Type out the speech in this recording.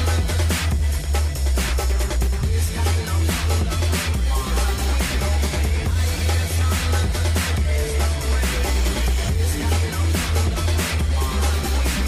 (no speech)